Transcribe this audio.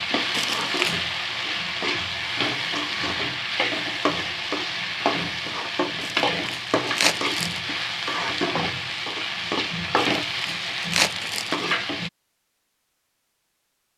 (no speech)